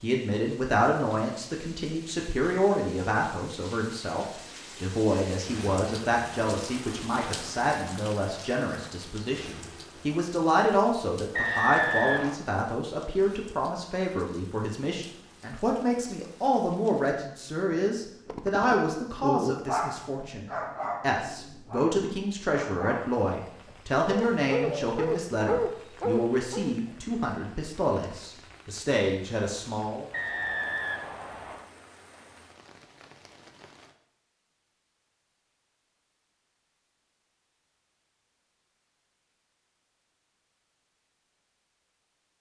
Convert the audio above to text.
He admitted without annoyance the continued superiority of Athos over himself, devoid as he was of that jealousy which might have saddened a less generous disposition. He was delighted also that the high qualities of Athos appeared to promise favorably for his mission. And what makes me all the more wretched, sir, is that I was the cause of this misfortune. S. Go to the king's treasurer at Blois. Tell him your name and show him this letter. You will receive 200 pistoles. The stage had a small